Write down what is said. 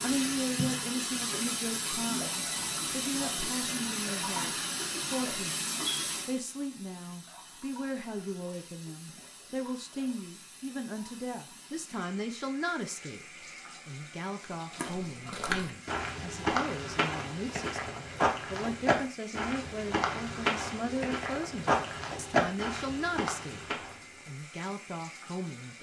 I mean, you're innocent of any great crime. Picking up passions in your heart. Scorpions. They sleep now. Beware how you awaken them. They will sting you, even unto death. This time they shall not escape. And he galloped off homeward, angry. I suppose he had a new sister. But what difference does it make whether the Scorpion is smothered or frozen to death? This time they shall not escape. And he galloped off homeward.